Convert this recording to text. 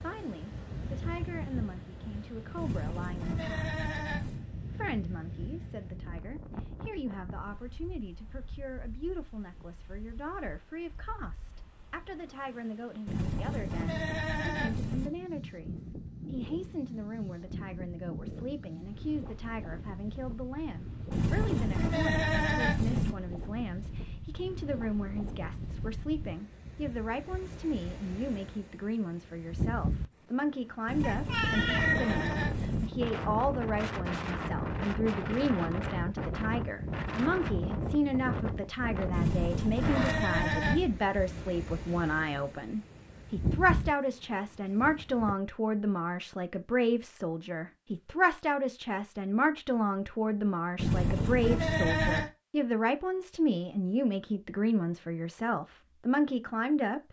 Finally, the tiger and the monkey came to a cobra lying in the path. "Friend Monkey," said the tiger, "here you have the opportunity to procure a beautiful necklace for your daughter, free of cost." After the tiger and the goat had come together again, they came to some banana trees. He hastened to the room where the tiger and the goat were sleeping, and accused the tiger of having killed the lamb. Early the next morning, when he had missed one of his lambs, he came to the room where his guests were sleeping. "Give the ripe ones to me, and you may keep the green ones for yourself." The monkey climbed up and picked the bananas, but he ate all the ripe ones himself and threw the green ones down to the tiger. The monkey had seen enough of the tiger that day to make him decide that he had better sleep with one eye open. He thrust out his chest and marched along toward the marsh like a brave soldier. "Give the ripe ones to me, and you may keep the green ones for yourself." The monkey climbed up